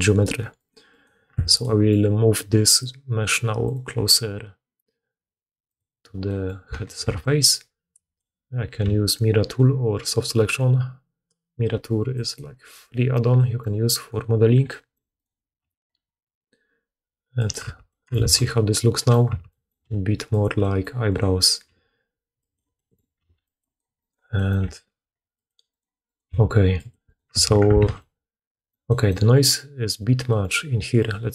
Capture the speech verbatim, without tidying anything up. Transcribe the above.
geometry. So I will move this mesh now closer to the head surface. I can use Mira tool or soft selection. Mira tool is like free add-on you can use for modeling. And let's see how this looks now. A bit more like eyebrows. And okay, so okay, the noise is a bit much in here. Let's